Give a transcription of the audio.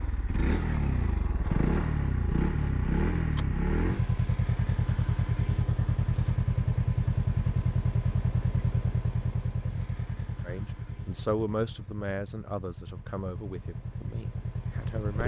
And so were most of the mayors and others that have come over with him. Me, had her remained.